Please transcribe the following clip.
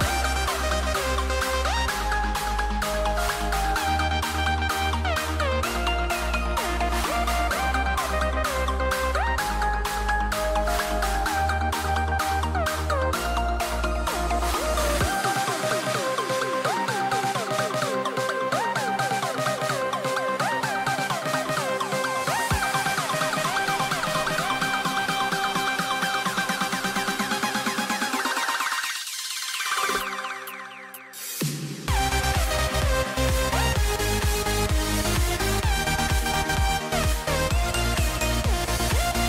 (no speech)